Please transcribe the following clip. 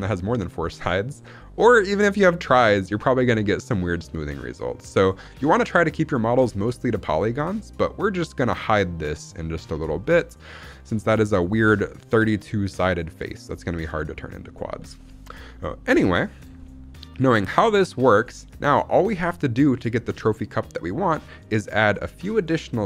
that has more than 4 sides, or even if you have tries, you're probably going to get some weird smoothing results. So you want to try to keep your models mostly to polygons, but we're just going to hide this in just a little bit, since that is a weird 32-sided face. That's going to be hard to turn into quads. Anyway, knowing how this works, now all we have to do to get the trophy cup that we want is add a few additional